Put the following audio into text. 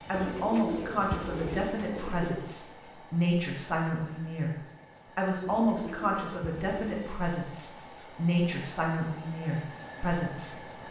I was almost conscious of a definite presence, nature silently near. I was almost conscious of a definite presence, nature silently near, presence.